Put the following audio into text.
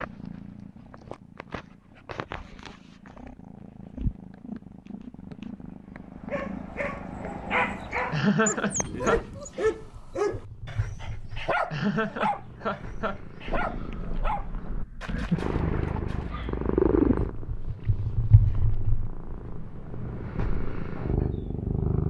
(no speech)